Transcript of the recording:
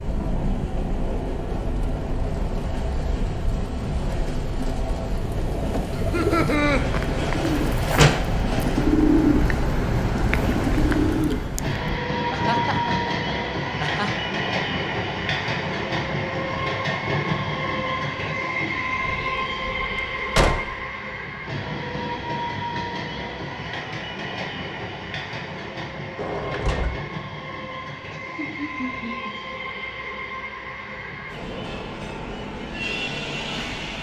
(no speech)